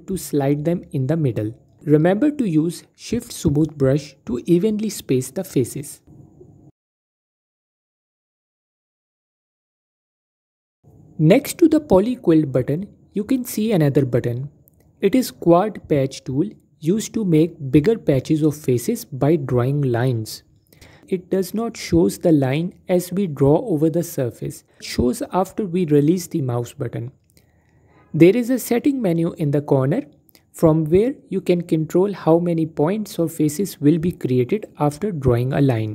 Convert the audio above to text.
to slide them in the middle. Remember to use Shift Smooth brush to evenly space the faces. Next to the Poly Quilt button, you can see another button. It is Quad Patch tool used to make bigger patches of faces by drawing lines. It does not show the line as we draw over the surface. It shows after we release the mouse button. There is a setting menu in the corner from where you can control how many points or faces will be created after drawing a line.